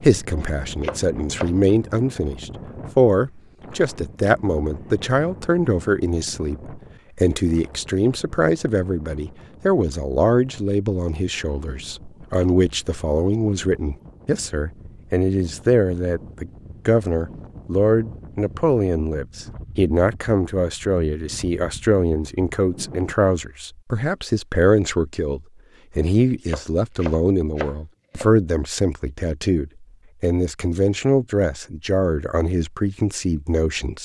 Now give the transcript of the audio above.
His compassionate sentence remained unfinished, for, just at that moment, the child turned over in his sleep, and to the extreme surprise of everybody, there was a large label on his shoulders, on which the following was written. Yes, sir, and it is there that the governor, Lord Napoleon, lives. He had not come to Australia to see Australians in coats and trousers. Perhaps his parents were killed, and he is left alone in the world, preferred them simply tattooed, and this conventional dress jarred on his preconceived notions.